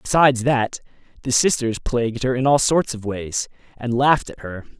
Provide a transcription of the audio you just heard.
Besides that, the sisters plagued her in all sorts of ways, and laughed at her,